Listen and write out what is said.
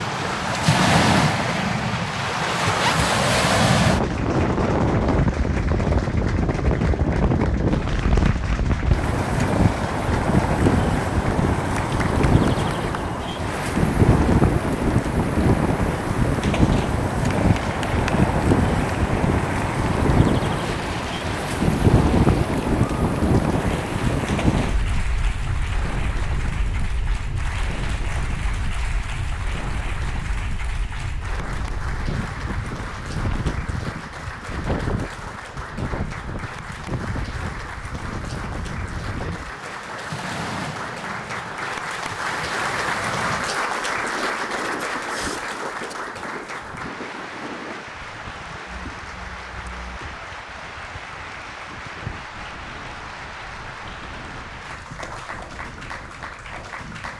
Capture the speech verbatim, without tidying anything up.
(no speech)